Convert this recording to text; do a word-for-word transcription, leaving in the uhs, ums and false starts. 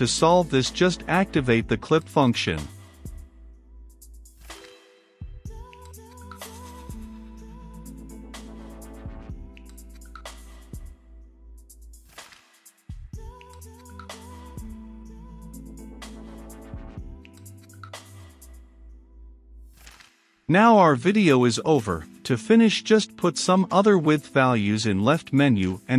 To solve this, just activate the clip function. Now our video is over. To finish, just put some other width values in left menu and